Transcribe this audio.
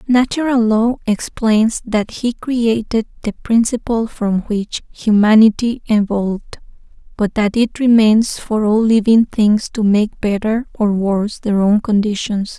Natural law explains that he created the principle from which humanity evolved, but that it remains for all living things to make better or worse their own conditions.